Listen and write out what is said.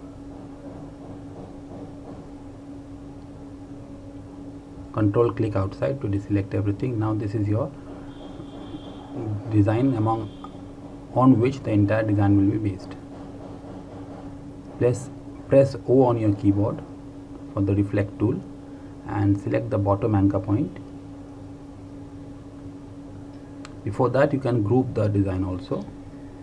Control click outside to deselect everything. Now this is your design on which the entire design will be based. Press O on your keyboard for the reflect tool and select the bottom anchor point. Before that, you can group the design also.